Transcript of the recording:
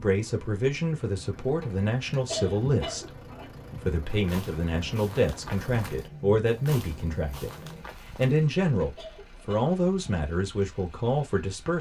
embrace a provision for the support of the National Civil List, for the payment of the national debts contracted or that may be contracted, and in general, for all those matters which will call for disbursement